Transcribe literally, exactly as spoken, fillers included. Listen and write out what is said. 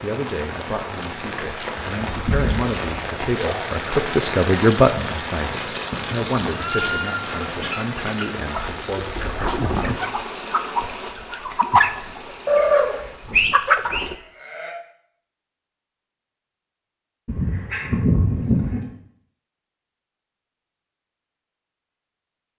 The other day I bought one of these, and in preparing one of these at the table, our cook discovered your button inside it, and I wondered if it had not come to an untimely end before possession was made.